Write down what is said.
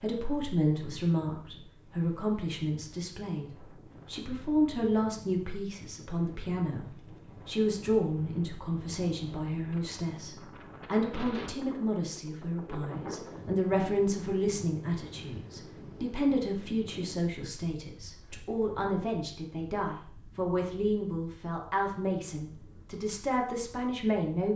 Her deportment was remarked, her accomplishments displayed. She performed her last new pieces upon the piano. She was drawn into conversation by her hostess, and upon the timid modesty of her replies and the reverence of her listening attitudes depended her future social status. All unavenged did they die, for with Lean Wolf fell Alf Mason to disturb the Spanish Main no more.